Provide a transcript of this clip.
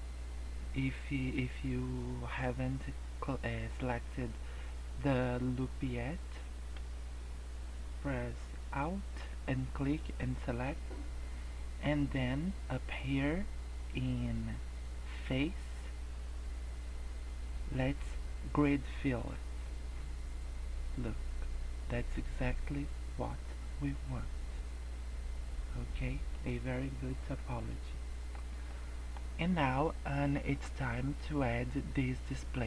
if you haven't selected the loop yet, press Alt and click and select, and then up here in face, let's grid fill it. Look, that's exactly what we want. Okay, a very good topology. And now it's time to add this display